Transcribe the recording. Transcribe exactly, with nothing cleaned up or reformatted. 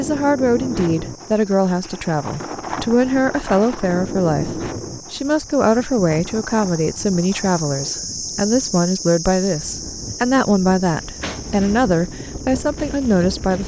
It is a hard road indeed that a girl has to travel, to win her a fellow farer for life. She must go out of her way to accommodate so many travellers, and this one is lured by this, and that one by that, and another by something unnoticed by the